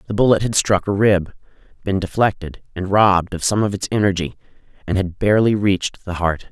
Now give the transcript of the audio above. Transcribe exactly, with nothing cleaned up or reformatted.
The bullet had struck a rib, been deflected and robbed of some of its energy, and had barely reached the heart.